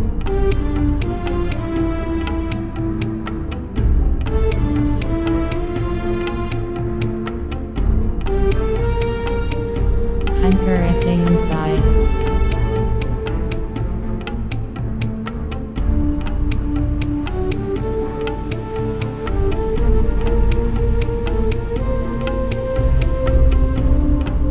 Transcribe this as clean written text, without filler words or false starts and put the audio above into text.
I'm currently inside.